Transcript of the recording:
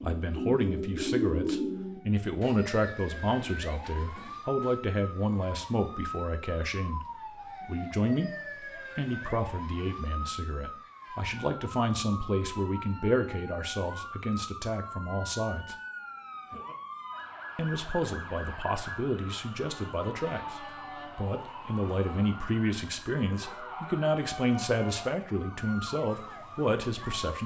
I've been hoarding a few cigarettes, and if it won't attract those bouncers out there, I would like to have one last smoke before I cash in. Will you join me?" And he proffered the ape man a cigarette. "I should like to find some place where we can barricade ourselves against attack from all sides," and was puzzled by the possibilities suggested by the tracks. But in the light of any previous experience, he could not explain satisfactorily to himself what his perception